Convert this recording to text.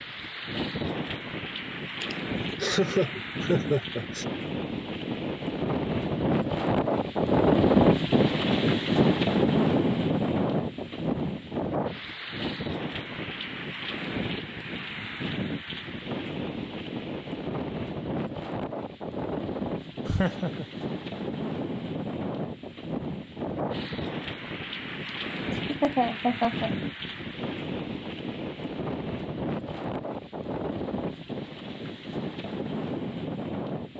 (no speech)